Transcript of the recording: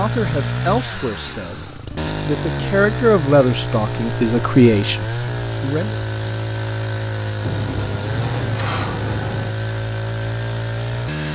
The author has elsewhere said that the character of Leatherstocking is a creation.